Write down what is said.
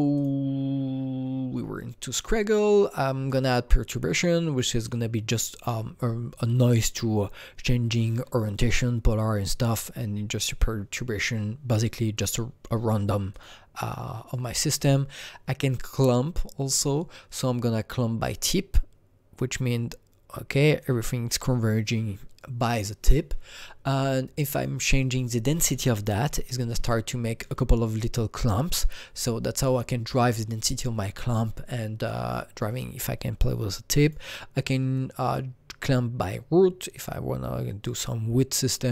we were into Scraggle. I'm gonna add Perturbation, which is gonna be just a noise to changing orientation, polar and stuff, and just a perturbation, basically just a random of my system. I can clump also, so I'm gonna clump by tip, which means okay, everything's converging by the tip, and if I'm changing the density of that, it's gonna start to make a couple of little clumps. So that's how I can drive the density of my clump, and driving, if I can play with the tip, I can clump by root if I wanna do some width system.